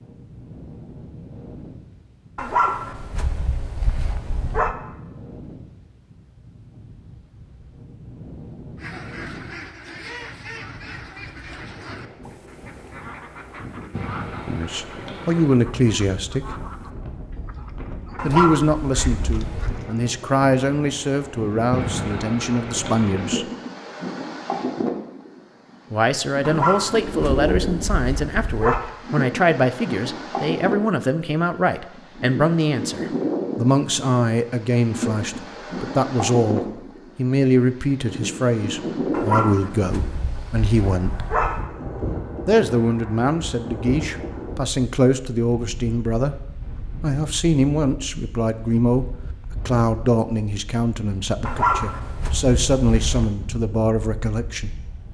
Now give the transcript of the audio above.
Yes. Are you an ecclesiastic? But he was not listened to, and his cries only served to arouse the attention of the Spaniards. Why, sir, I done a whole slate full of letters and signs, and afterward, when I tried by figures, every one of them came out right, and brung the answer. The monk's eye again flashed, but that was all. He merely repeated his phrase, "I will go," and he went. "There's the wounded man," said De Guiche, passing close to the Augustine brother. "I have seen him once," replied Grimaud, a cloud darkening his countenance at the picture, so suddenly summoned to the bar of recollection.